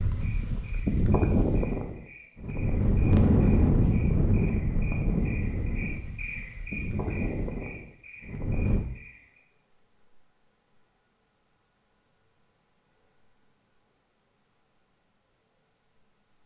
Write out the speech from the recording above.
(no speech)